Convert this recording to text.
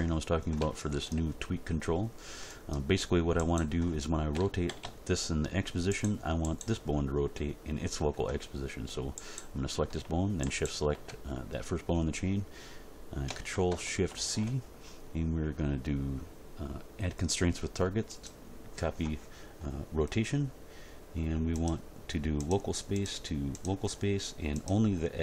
I was talking about for this new tweak control. Basically what I want to do is when I rotate this in the X position, I want this bone to rotate in its local X position. So I'm going to select this bone, then shift select that first bone in the chain, Control Shift C, and we're going to do add constraints with targets, copy rotation, and we want to do local space to local space and only the